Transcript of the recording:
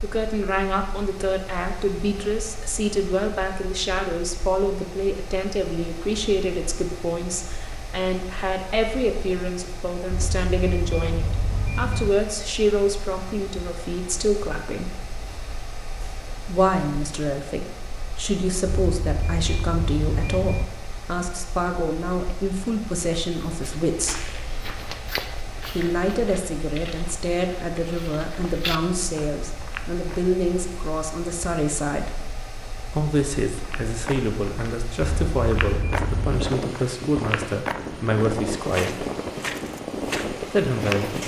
The curtain rang up on the third act, with Beatrice, seated well back in the shadows, followed the play attentively, appreciated its good points, and had every appearance of both understanding and enjoying it. Afterwards, she rose promptly to her feet, still clapping. "Why, Mr. Elphick, should you suppose that I should come to you at all?" asked Spargo, now in full possession of his wits. He lighted a cigarette and stared at the river and the brown sails and the buildings across on the Surrey side. "All this is as assailable and as justifiable as the punishment of the schoolmaster, my worthy squire," said Humphrey,